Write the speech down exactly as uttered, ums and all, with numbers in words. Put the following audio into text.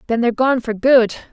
then they're gone for good.